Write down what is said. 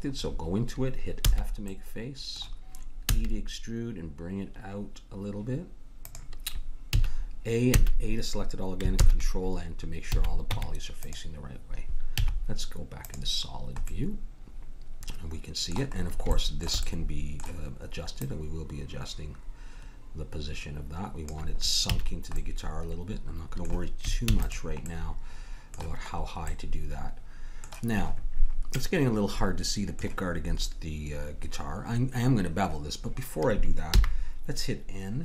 So go into it, hit F to make a face, E to extrude and bring it out a little bit. A to select it all again, and Control N to make sure all the polys are facing the right way. Let's go back into solid view and we can see it. And of course this can be adjusted, and we will be adjusting the position of that. We want it sunk into the guitar a little bit. I'm not going to worry too much right now about how high to do that. Now, it's getting a little hard to see the pickguard against the guitar. I am going to bevel this, but before I do that, let's hit N